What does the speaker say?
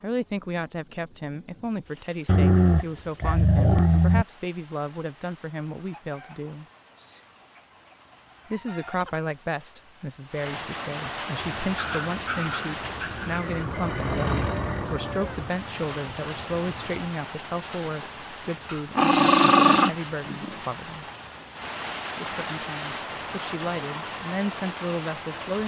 I really think we ought to have kept him, if only for Teddy's sake. He was so fond of him, and perhaps baby's love would have done for him what we failed to do. This is the crop I like best, Mrs. Bear used to say, as she pinched the once thin cheeks, now getting plump and ruddy, or stroked the bent shoulders that were slowly straightening up with healthful work, good food, and the absence of that heavy burden of poverty. Which she lighted, and then sent the little vessel floating